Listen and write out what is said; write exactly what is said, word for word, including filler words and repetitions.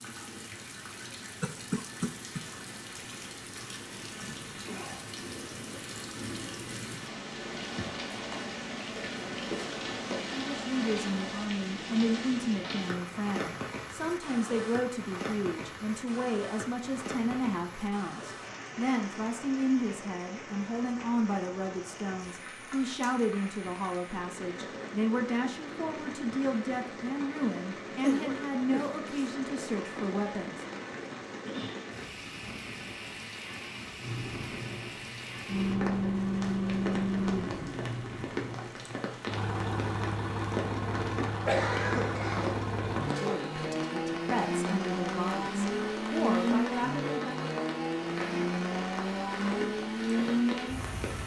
Leaders in the army and an intimate family friend. Sometimes they grow to be huge and to weigh as much as ten and a half pounds. Then, thrusting in his head and holding on by the rugged stones, he shouted into the hollow passage. They were dashing forward to deal death and ruin, and had had no occasion to search for weapons.